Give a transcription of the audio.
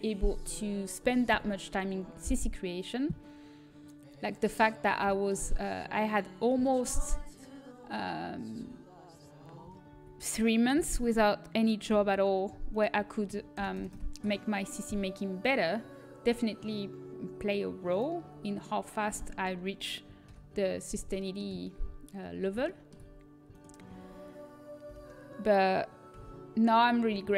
able to spend that much time in CC creation. Like the fact that I had almost 3 months without any job at all, where I could make my CC making better, definitely play a role in how fast I reach the sustainability level. But now I'm really grateful